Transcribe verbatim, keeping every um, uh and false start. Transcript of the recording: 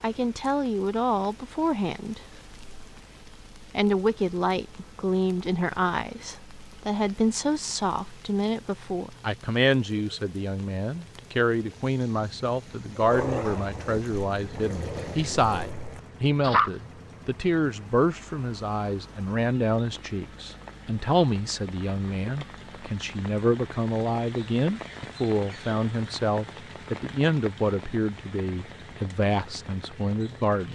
I can tell you it all beforehand." And a wicked light gleamed in her eyes that had been so soft a minute before. "I command you," said the young man, "to carry the queen and myself to the garden where my treasure lies hidden." He sighed. He melted. The tears burst from his eyes and ran down his cheeks. "And tell me," said the young man, "can she never become alive again?" The fool found himself at the end of what appeared to be a vast and splendid garden.